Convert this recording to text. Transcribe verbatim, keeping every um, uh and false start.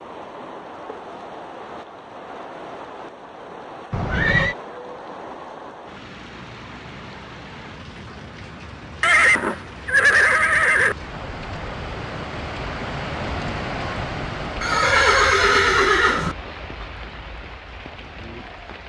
(no speech)